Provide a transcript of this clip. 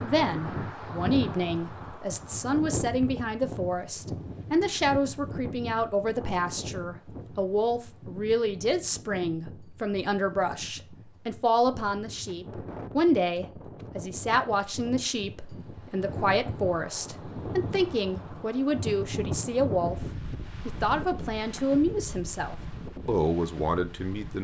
Then, one evening, as the sun was setting behind the forest, and the shadows were creeping out over the pasture, a wolf really did spring from the underbrush and fall upon the sheep. One day, as he sat watching the sheep in the quiet forest, and thinking what he would do should he see a wolf, he thought of a plan to amuse himself. Bo was wanted to meet the